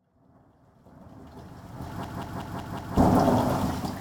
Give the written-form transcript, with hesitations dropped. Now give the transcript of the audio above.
(no speech)